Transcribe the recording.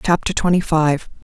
Chapter 25.